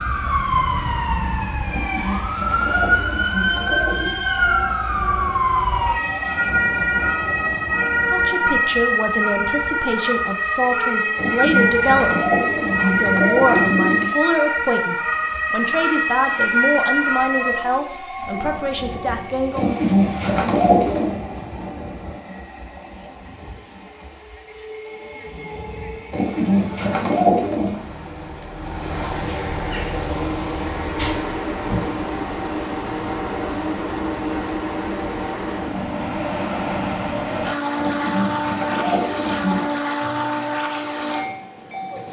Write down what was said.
Such a picture was in anticipation of Salter's later development. Still more on my fuller acquaintance. When trade is bad, there's more undermining of health and preparation for death going on.